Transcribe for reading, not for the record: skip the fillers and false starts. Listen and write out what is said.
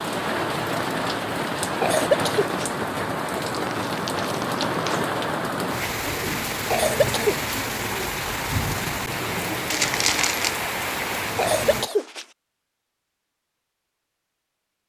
(no speech)